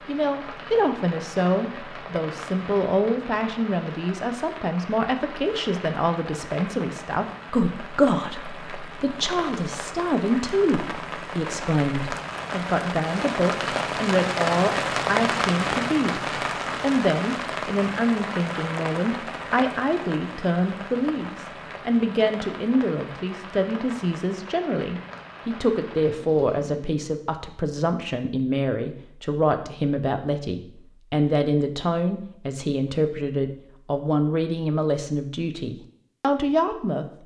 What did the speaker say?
You know, it often is so. Those simple old-fashioned remedies are sometimes more efficacious than all the dispensary stuff. Good God! The child is starving too, he exclaimed, and got down the book and read all I seemed to read. And then, in an unthinking moment, I idly turned the leaves and began to indolently study diseases generally. He took it therefore as a piece of utter presumption in Mary to write to him about Letty, and that in the tone, as he interpreted it, of one reading him a lesson of duty. "Down to Yarmouth,"